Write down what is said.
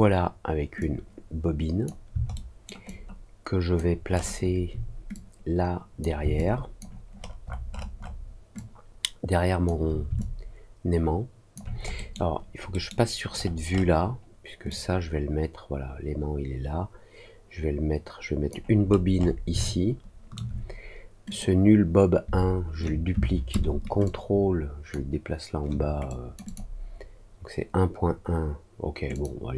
Voilà, avec une bobine que je vais placer là derrière mon aimant. Alors il faut que je passe sur cette vue là, puisque ça je vais le mettre, voilà, l'aimant il est là, je vais mettre une bobine ici. Ce nul bob 1 je le duplique, donc contrôle, je le déplace là en bas, donc c'est 1.1. ok, bon, allez,